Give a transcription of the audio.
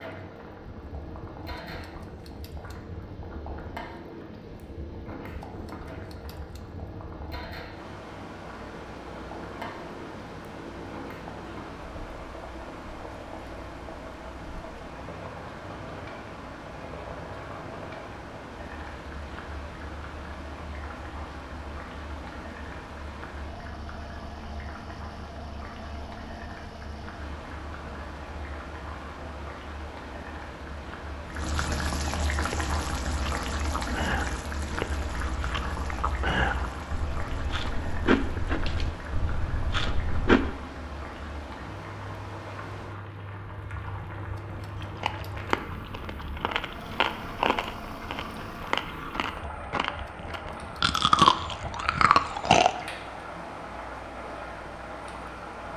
(no speech)